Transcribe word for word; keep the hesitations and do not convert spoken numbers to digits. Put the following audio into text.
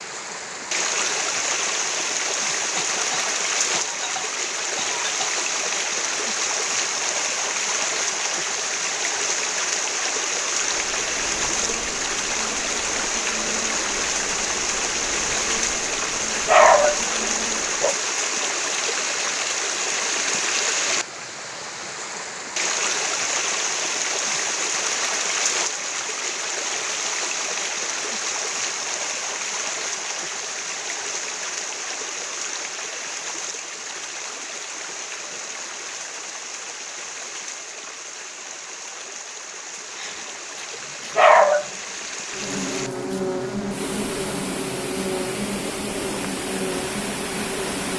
(no speech)